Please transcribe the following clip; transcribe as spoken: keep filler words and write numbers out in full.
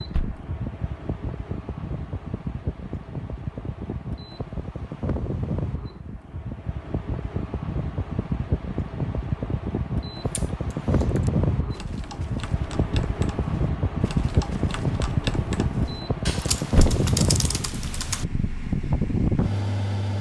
(no speech)